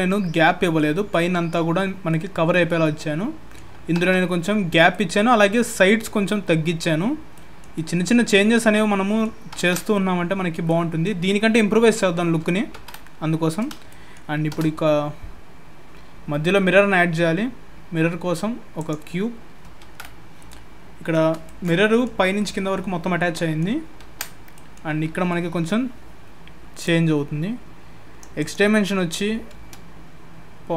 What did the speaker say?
నేను గ్యాప్ ఇవ్వలేదు, పైన అంతా కూడా మనకి కవర్ అయిపోయేలా వచ్చాను. ఇందులో నేను కొంచెం గ్యాప్ ఇచ్చాను, అలాగే సైడ్స్ కొంచెం తగ్గించాను. ఈ చిన్న చిన్న చేంజెస్ అనేవి మనము చేస్తూ ఉన్నామంటే మనకి బాగుంటుంది. దీనికంటే ఇంప్రూవైజ్ చేద్దాం లుక్ని, అందుకోసం. అండ్ ఇప్పుడు ఇక మధ్యలో మిర్రర్ని యాడ్ చేయాలి. మిర్రర్ కోసం ఒక క్యూబ్, ఇక్కడ మిర్రరు పైనుంచి కింద వరకు మొత్తం అటాచ్ అయింది. అండ్ ఇక్కడ మనకి కొంచెం చేంజ్ అవుతుంది. ఎక్స్ డైమెన్షన్ వచ్చి